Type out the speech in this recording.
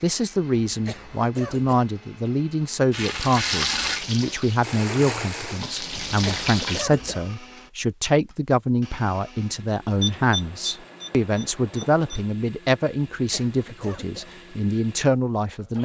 This is the reason why we demanded that the leading Soviet parties, in which we had no real confidence, and we frankly said so, should take the governing power into their own hands. Events were developing amid ever-increasing difficulties in the internal life of the